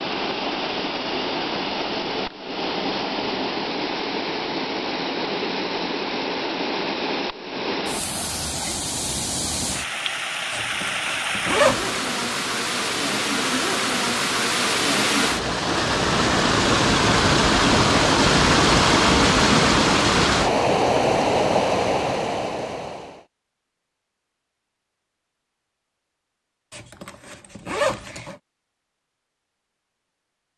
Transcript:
(no speech)